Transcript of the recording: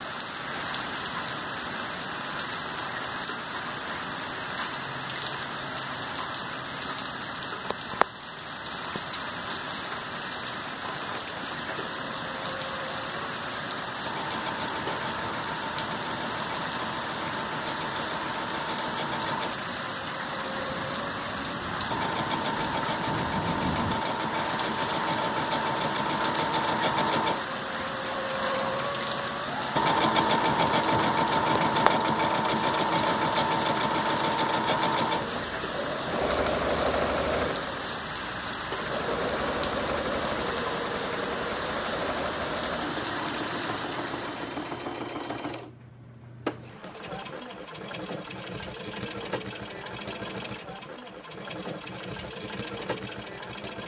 (no speech)